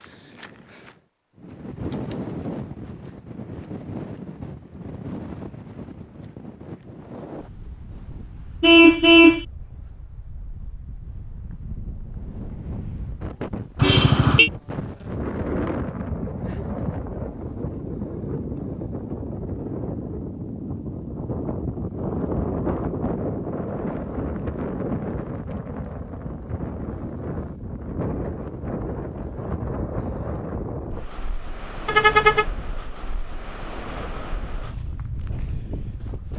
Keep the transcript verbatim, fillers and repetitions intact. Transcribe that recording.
(no speech)